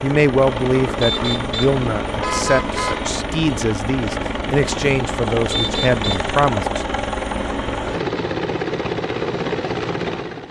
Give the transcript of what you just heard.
You may well believe that we will not accept such steeds as these in exchange for those which have been promised.